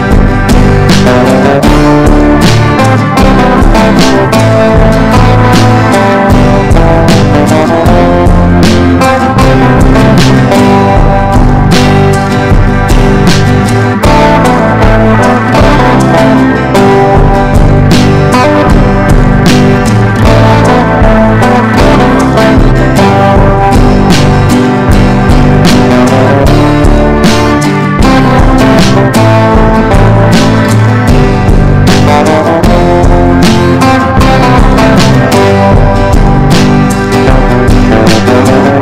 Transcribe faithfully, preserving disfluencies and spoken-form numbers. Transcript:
(no speech)